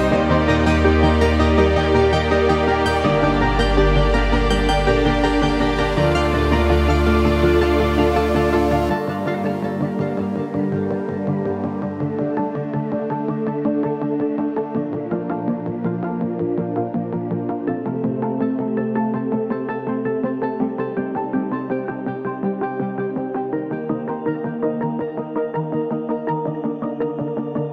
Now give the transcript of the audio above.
(no speech)